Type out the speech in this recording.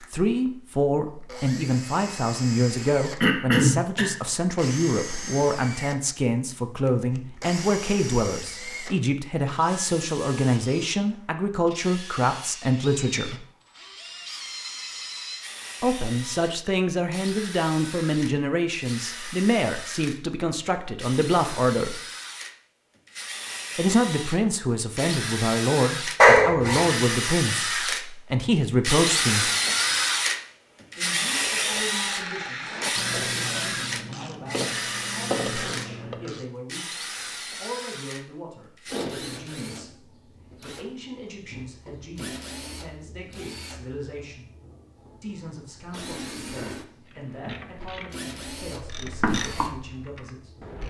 3, 4, and even 5,000 years ago, when the savages of Central Europe wore untanned skins for clothing and were cave dwellers, Egypt had a high social organization, agriculture, crafts, and literature. Often such things are handed down for many generations. The mayor seems to be constructed on the bluff order. It is not the prince who is offended with our lord, but our lord with the prince, and he has reproached him. The ancient Egyptians had genius, hence they created civilization. Seasons of scandal occurred, and then a parliament chaos preceded the ancient opposites.